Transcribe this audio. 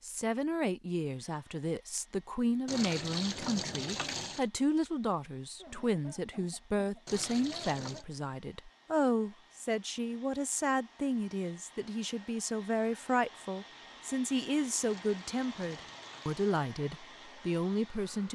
7 or 8 years after this, the queen of a neighbouring country had 2 little daughters, twins, at whose birth the same fairy presided. "Oh," said she, "what a sad thing it is that he should be so very frightful, since he is so good-tempered." Or delighted, the only person to